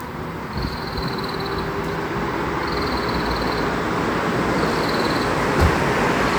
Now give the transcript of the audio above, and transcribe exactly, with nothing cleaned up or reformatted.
(no speech)